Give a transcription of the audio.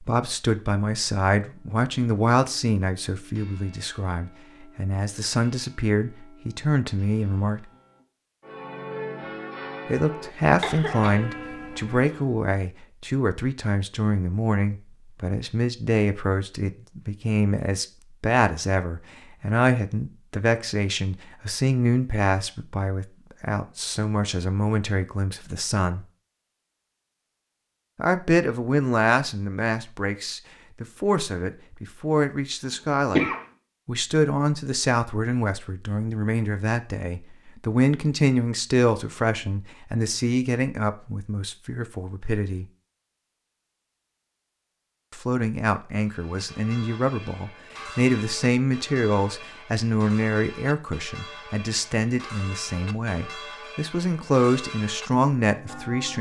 Bob stood by my side, watching the wild scene I'd so feebly described, and as the sun disappeared, he turned to me and remarked, "They looked half inclined to break away 2 or 3 times during the morning, but as midday approached, it became as bad as ever, and I had the vexation of seeing noon pass by without so much as a momentary glimpse of the sun. Our bit of a windlass and the mast breaks the force of it before it reached the skylight. We stood on to the southward and westward during the remainder of that day, the wind continuing still to freshen, and the sea getting up with most fearful rapidity. Floating out anchor was an India rubber ball, made of the same materials as an ordinary air cushion, and distended in the same way. This was enclosed in a strong net of 3 strands